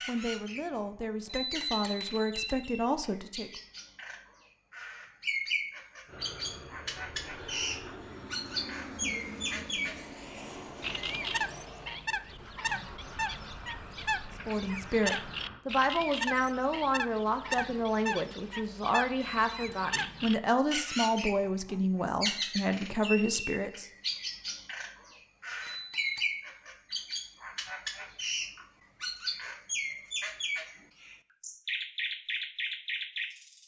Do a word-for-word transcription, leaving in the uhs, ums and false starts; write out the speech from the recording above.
When they were little, their respective fathers were expected also to take sporting spirit. The Bible was now no longer locked up in the language, which was already half forgotten. When the eldest small boy was getting well and had recovered his spirits,